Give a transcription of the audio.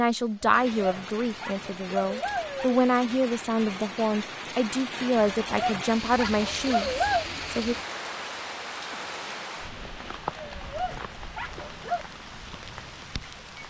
"I shall die here of grief," answered the Roe, "for when I hear the sound of the horn, I do feel as if I could jump out of my shoes."